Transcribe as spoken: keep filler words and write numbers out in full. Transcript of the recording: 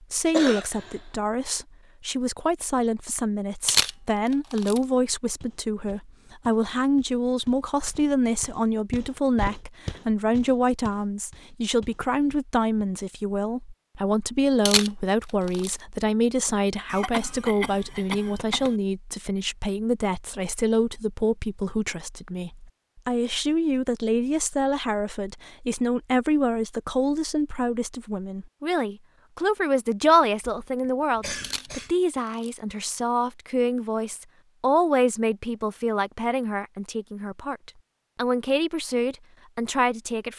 Say you'll accept it, Doris. She was quite silent for some minutes. Then a low voice whispered to her, I will hang jewels more costly than this on your beautiful neck and round your white arms. You shall be crowned with diamonds, if you will. I want to be alone, without worries, that I may decide how best to go about earning what I shall need to finish paying the debts that I still owe to the poor people who trusted me. I assure you that Lady Estella Hereford is known everywhere as the coldest and proudest of women. Really, Clover was the jolliest little thing in the world, but these eyes and her soft, cooing voice always made people feel like petting her and taking her part. And when Katy pursued and tried to take it